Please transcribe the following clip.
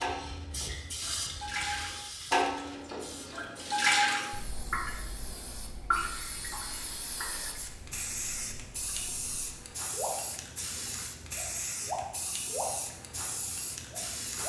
(no speech)